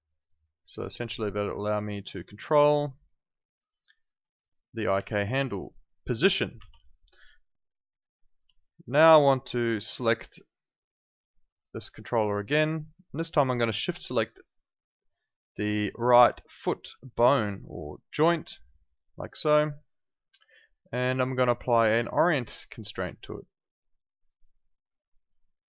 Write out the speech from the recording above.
So essentially that'll allow me to control the IK handle position. Now I want to select this controller again, and this time I'm going to shift select the right foot bone or joint like so, and I'm going to apply an orient constraint to it.